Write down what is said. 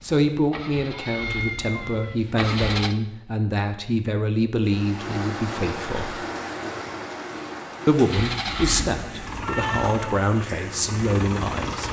So he brought me an account of the temper he found them in, and that he verily believed they would be faithful. The woman was stout, with a hard brown face and rolling eyes,